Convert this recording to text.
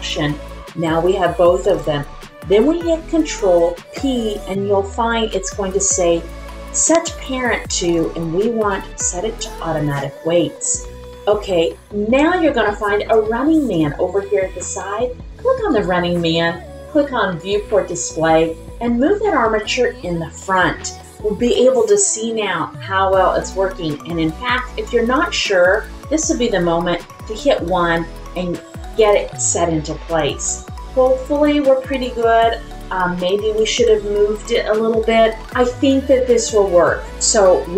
action. Now we have both of them. Then we hit Control P, and you'll find it's going to say set parent to, and we want set it to automatic weights. Okay, now you're going to find a running man over here at the side. Click on the running man, click on viewport display, and move that armature in the front. We'll be able to see now how well it's working. And in fact, if you're not sure, this would be the moment to hit 1 and get it set into place. Hopefully we're pretty good. Maybe we should have moved it a little bit. I think that this will work. So